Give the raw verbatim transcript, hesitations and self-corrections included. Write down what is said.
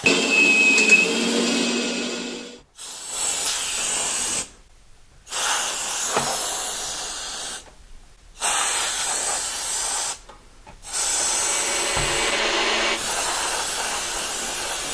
(no speech)